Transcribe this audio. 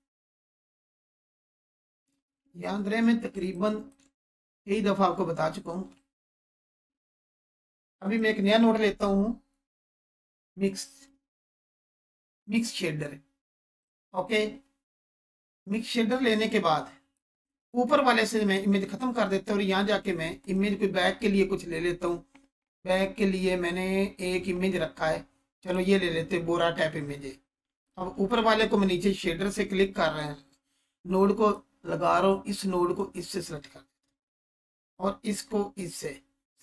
याद रहे मैं तकरीबन कई दफा आपको बता चुका हूं। अभी मैं एक नया नोड लेता हूं, mix shader. Okay, mix shader लेने के बाद ऊपर वाले से मैं इमेज खत्म कर देता हूँ और यहाँ जाके मैं इमेज कोई बैक के लिए कुछ ले लेता हूँ। बैक के लिए मैंने एक इमेज रखा है, चलो ये ले लेते हैं, बोरा टाइप इमेज है। अब ऊपर वाले को मैं नीचे शेडर से क्लिक कर रहे हैं, नोड को लगा रहा हूँ, इस नोड को इससे सेलेक्ट कर और इसको इससे